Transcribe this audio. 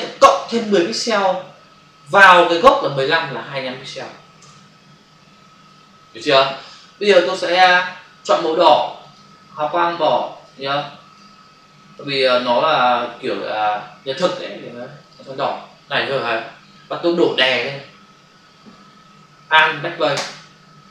cộng thêm 10 pixel vào cái gốc là 15 là 25 pixel. Được chưa? Bây giờ tôi sẽ chọn màu đỏ, hào quang đỏ nhá. Bởi vì nó là kiểu là nhật thực đấy, nó đỏ này rồi hả? Và tôi đổ đè lên. An backplay.